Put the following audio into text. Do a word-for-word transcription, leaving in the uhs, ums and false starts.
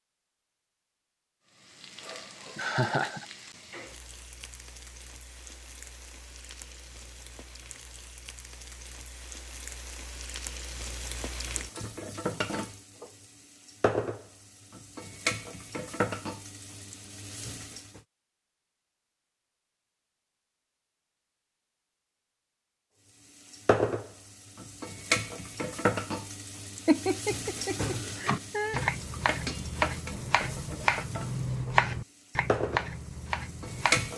(no speech)